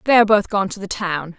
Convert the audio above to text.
They are both gone to the town.